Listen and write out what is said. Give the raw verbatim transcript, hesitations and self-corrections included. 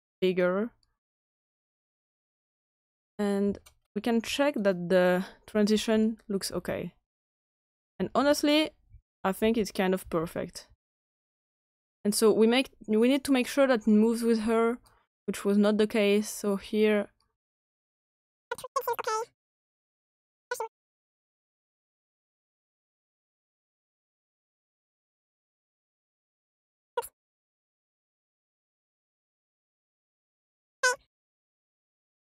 bigger. And we can check that the transition looks okay. And honestly, I think it's kind of perfect. And so we make we need to make sure that it moves with her, which was not the case. So here,